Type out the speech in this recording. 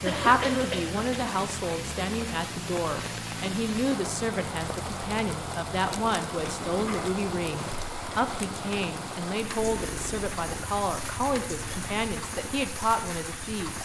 There happened to be one of the household standing at the door, and he knew the servant as the companion of that one who had stolen the ruby ring. Up he came, and laid hold of the servant by the collar, calling to his companions that he had caught one of the thieves.